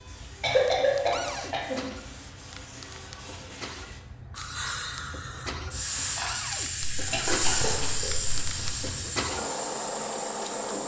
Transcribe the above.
(no speech)